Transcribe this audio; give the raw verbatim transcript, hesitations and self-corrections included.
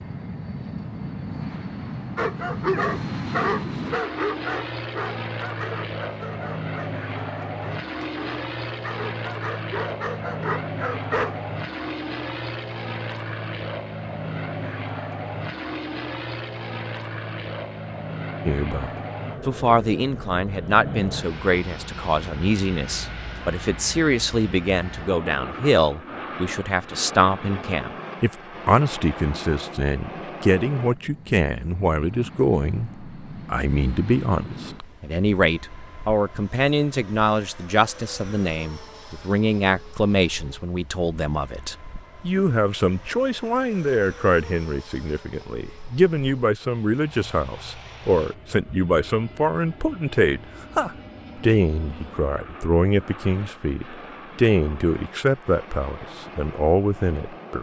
Here, Bo. So far the incline had not been so great as to cause uneasiness, but if it seriously began to go downhill, we should have to stop and camp. If honesty consists in getting what you can while it is going, I mean to be honest. At any rate, our companions acknowledged the justice of the name with ringing acclamations when we told them of it. "You have some choice wine there," cried Henry significantly, "given you by some religious house, or sent you by some foreign potentate. Ha! Deign," he cried, throwing at the king's feet, "deign to accept that palace and all within it."